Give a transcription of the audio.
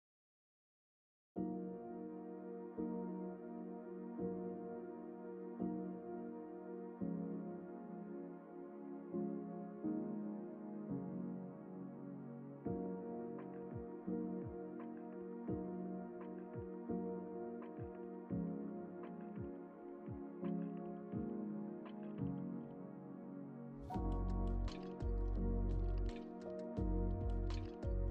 (no speech)